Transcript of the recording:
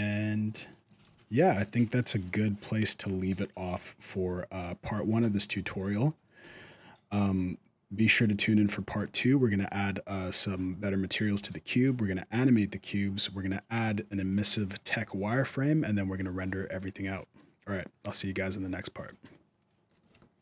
And yeah, I think that's a good place to leave it off for part 1 of this tutorial. Be sure to tune in for part 2. We're going to add some better materials to the cube. We're going to animate the cubes. We're going to add an emissive tech wireframe, and then we're going to render everything out. All right, I'll see you guys in the next part.